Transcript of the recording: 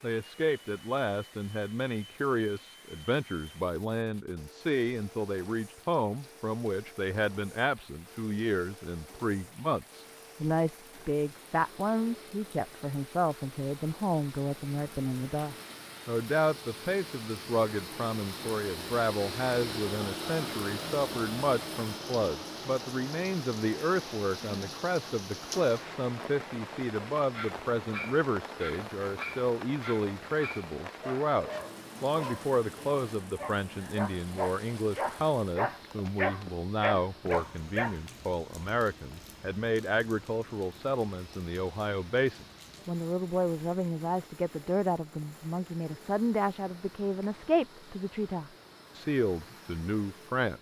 They escaped at last and had many curious adventures by land and sea until they reached home, from which they had been absent 2 years and 3 months. The nice, big, fat ones he kept for himself and carried them home to let them ripen in the dust. No doubt the face of this rugged promontory of gravel has, within a century, suffered much from floods, but the remains of the earthwork on the crest of the cliff, some 50 feet above the present river stage, are still easily traceable throughout. Long before the close of the French and Indian War, English colonists, whom we will now, for convenience, call Americans, had made agricultural settlements in the Ohio Basin. When the little boy was rubbing his eyes to get the dirt out of them, the monkey made a sudden dash out of the cave and escaped to the treetop. Sealed to New France.